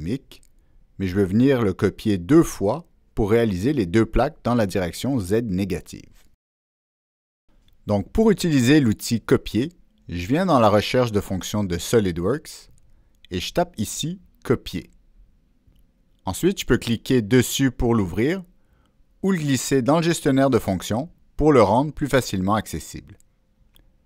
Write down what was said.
mais je vais venir le copier 2 fois pour réaliser les 2 plaques dans la direction Z négative. Donc, pour utiliser l'outil « Copier », je viens dans la recherche de fonctions de SolidWorks et je tape ici « Copier ». Ensuite, je peux cliquer dessus pour l'ouvrir ou le glisser dans le gestionnaire de fonctions pour le rendre plus facilement accessible.